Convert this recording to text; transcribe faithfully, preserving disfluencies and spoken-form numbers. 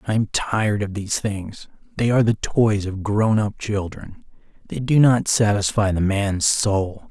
I'm tired of these things. They are the toys of grown-up children. They do not satisfy the man's soul.